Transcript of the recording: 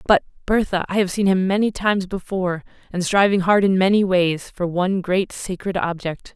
But, Bertha, I have seen him many times before, and striving hard in many ways for one great sacred object.